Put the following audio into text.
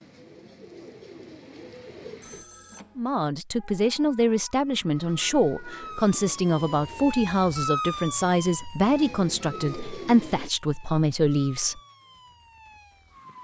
Mard took possession of their establishment on shore, consisting of about 40 houses of different sizes, badly constructed and thatched with palmetto leaves.